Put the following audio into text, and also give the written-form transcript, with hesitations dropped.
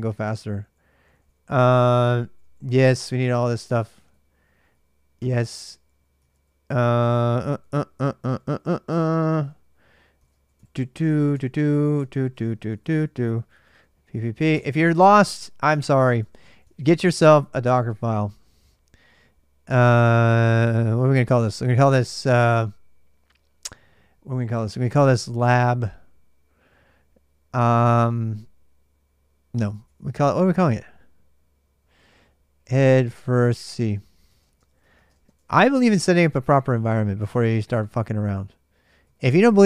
Go faster. Yes, we need all this stuff. Yes. Do. PvP. If you're lost, I'm sorry. Get yourself a Docker file. What are we gonna call this? We're gonna call this. What are we gonna call this? We're gonna call this lab. No, we call it. What are we calling it? Head first C. I believe in setting up a proper environment before you start fucking around. If you don't believe